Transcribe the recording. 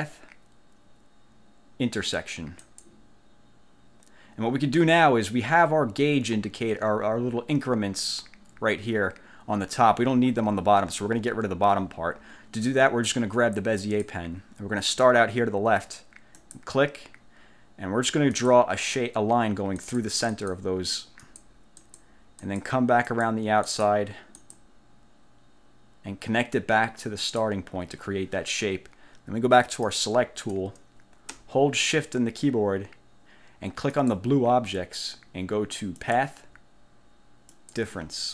intersection. And what we can do now is we have our gauge indicator, our little increments right here on the top. We don't need them on the bottom, so we're going to get rid of the bottom part. To do that, we're just going to grab the Bezier pen. And we're going to start out here to the left, click, and we're just going to draw a line going through the center of those, and then come back around the outside and connect it back to the starting point to create that shape. Then we go back to our select tool, hold shift in the keyboard, and click on the blue objects and go to path difference.